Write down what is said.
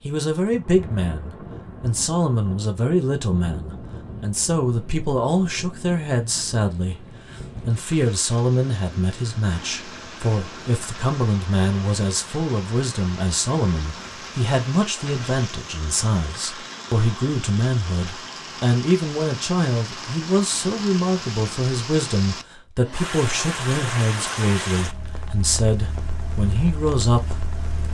He was a very big man, and Solomon was a very little man, and so the people all shook their heads sadly, and feared Solomon had met his match, for if the Cumberland man was as full of wisdom as Solomon, he had much the advantage in size, for he grew to manhood, and even when a child, he was so remarkable for his wisdom that people shook their heads gravely, and said, when he grows up,